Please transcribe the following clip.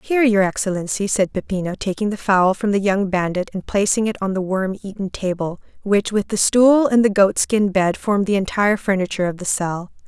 "Here, Your Excellency," said Peppino, taking the fowl from the young bandit and placing it on the worm-eaten table, which with the stool and the goatskin bed formed the entire furniture of the cell.